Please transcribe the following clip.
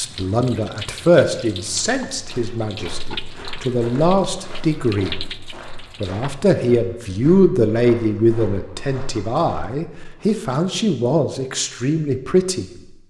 Blunder at first incensed his majesty to the last degree, but after he had viewed the lady with an attentive eye, he found she was extremely pretty,